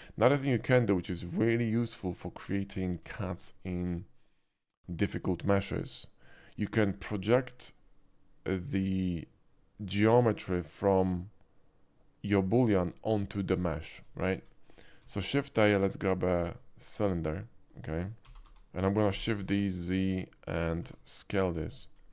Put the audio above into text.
Another thing you can do, which is really useful for creating cuts in difficult meshes, you can project the geometry from your boolean onto the mesh, right? So Shift A, let's grab a cylinder, okay? And I'm gonna Shift D, Z, and scale this.